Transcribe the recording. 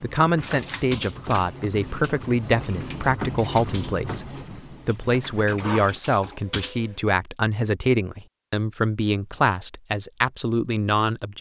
The common-sense stage of thought is a perfectly definite, practical halting place, the place where we ourselves can proceed to act unhesitatingly, from being classed as absolutely non-objective.